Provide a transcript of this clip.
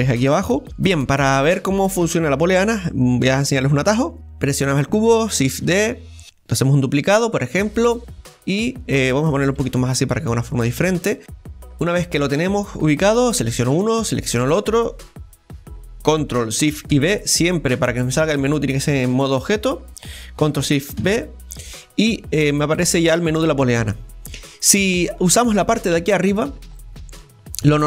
aquí abajo. Bien, para ver cómo funciona la booleana, voy a enseñarles un atajo. Presionamos el cubo, Shift D, hacemos un duplicado, por ejemplo, y vamos a ponerlo un poquito más así para que haga una forma diferente. Una vez que lo tenemos ubicado, selecciono uno, selecciono el otro, Control, Shift y B, siempre para que me salga el menú tiene que ser en modo objeto, Control, Shift, B, y me aparece ya el menú de la booleana. Si usamos la parte de aquí arriba, lo